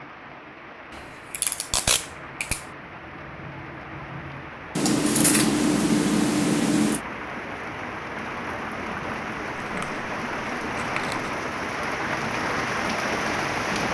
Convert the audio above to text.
(no speech)